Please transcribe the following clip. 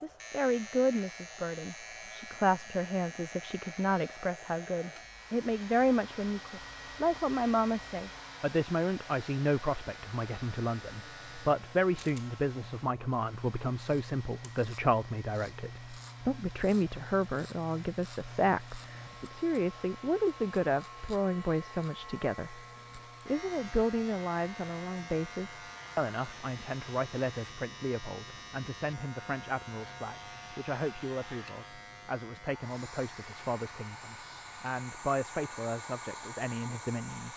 "Very good, Mrs. Burden." She clasped her hands as if she could not express how good. "It make very much when you cook, like what my mamma say." At this moment I see no prospect of my getting to London, but very soon the business of my command will become so simple that a child may direct it. "Don't betray me to Herbert, or I'll give us the sack. But seriously, what is the good of throwing boys so much together? Isn't it building their lives on a wrong basis?" Well enough, I intend to write a letter to Prince Leopold, and to send him the French Admiral's flag, which I hope he will approve of, as it was taken on the coast of his father's kingdom, and by as faithful a subject as any in his dominions.